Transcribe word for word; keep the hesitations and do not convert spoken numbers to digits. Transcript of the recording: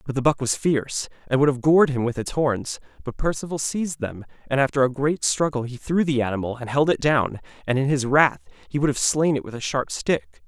But the buck was fierce, and would have gored him with its horns, but Perceval seized them, and after a great struggle he threw the animal and held it down, and in his wrath he would have slain it with a sharp stick.